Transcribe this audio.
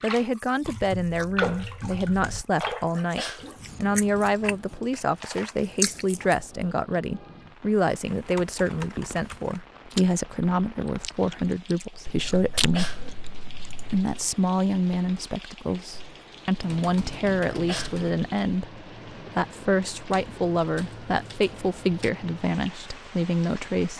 For they had gone to bed in their room. They had not slept all night, and on the arrival of the police officers, they hastily dressed and got ready, realizing that they would certainly be sent for. He has a chronometer worth 400 rubles. He showed it to me. And that small young man in spectacles. Phantom, one terror at least was at an end. That first rightful lover, that fateful figure had vanished, leaving no trace.